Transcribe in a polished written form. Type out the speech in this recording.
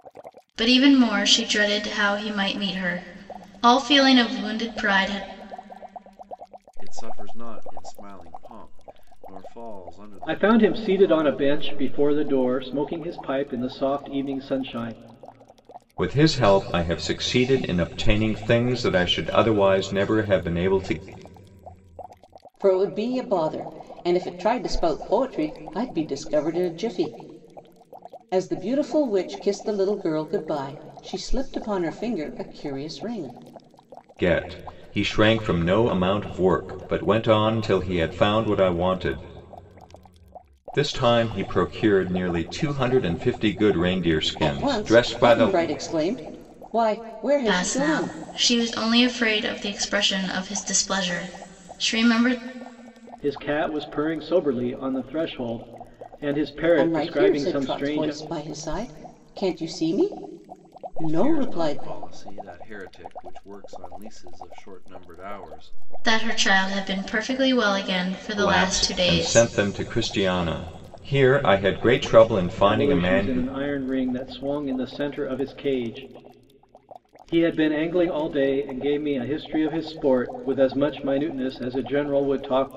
But even more she dreaded how he might meet her. All feeling of wounded pride had... It suffers not in smiling pomp, nor falls under the... I found him seated on a bench before the door, smoking his pipe in the soft evening sunshine. With his help I have succeeded in obtaining things that I should otherwise never have been able to... For it would be a bother, and if it tried to spout poetry, I'd be discovered in a jiffy. As the beautiful witch kissed the little girl goodbye, she slipped upon her finger a curious ring. He shrank from no amount of work, but went on till he had found what I wanted. This time he procured nearly 250 good reindeer skins, dressed by the... Button-Bright exclaimed, "Why, where has she gone?" She was only afraid of the expression of his displeasure. She remembered... His cat was purring soberly on the threshold, and his parrot describing some strange... voice by his side. "Can't you see me?" "No," replied... policy, that heretic which works on leases of short-numbered hours. That her child had been perfectly well again for the last 2 days. And sent them to Christiana. Here I had great trouble in finding a man who... in an iron ring that swung in the center of his cage. He had been angling all day and gave me a history of his sport with as much minuteness as a general would talk